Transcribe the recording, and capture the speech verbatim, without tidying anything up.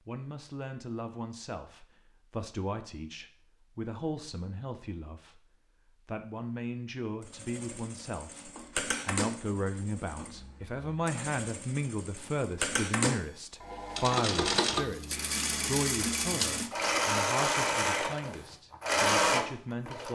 One must learn to love oneself, thus do I teach, with a wholesome and healthy love, that one may endure to be with oneself, and not go roving about. If ever my hand hath mingled the furthest with the nearest, fire with spirit, joy with sorrow, and the harshest with the kindest, and it teacheth men to fly.